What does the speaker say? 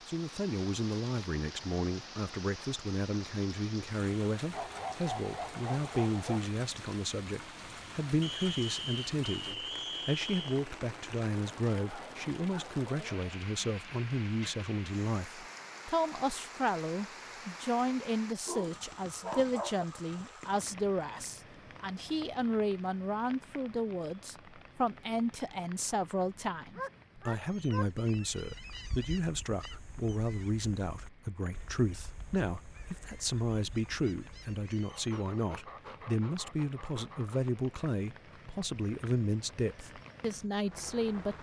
So Nathaniel was in the library next morning after breakfast when Adam came to him carrying a letter. Caswell, without being enthusiastic on the subject, had been courteous and attentive. As she had walked back to Diana's grove, she almost congratulated herself on her new settlement in life. Tom Ostrello joined in the search as diligently as the rest, and he and Raymond ran through the woods from end to end several times. I have it in my bones, sir, that you have struck, or rather reasoned out, a great truth. Now, if that surmise be true, and I do not see why not, there must be a deposit of valuable clay, possibly of immense depth. This night slain but